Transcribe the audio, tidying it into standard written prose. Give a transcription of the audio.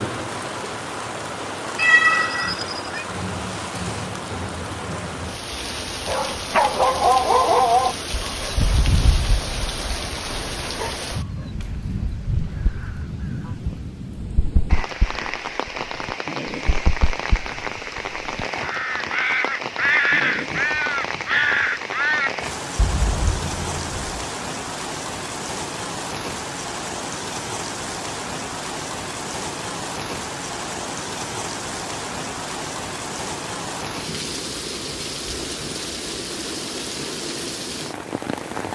(no speech)